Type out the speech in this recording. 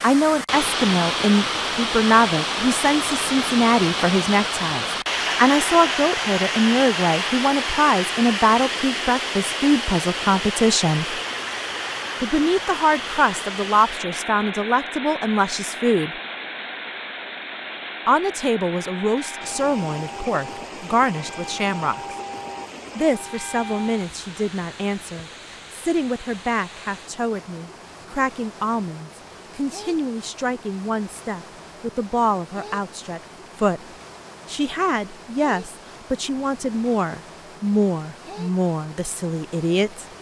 I know an Eskimo in Upernavik who sends to Cincinnati for his neckties. And I saw a goat herder in Uruguay who won a prize in a Battle Creek breakfast food puzzle competition. But beneath the hard crust of the lobsters found a delectable and luscious food. On the table was a roast sirloin of pork, garnished with shamrocks. This for several minutes she did not answer, sitting with her back half toward me, cracking almonds, continually striking one step with the ball of her outstretched foot. She had, yes, but she wanted more, the silly idiot.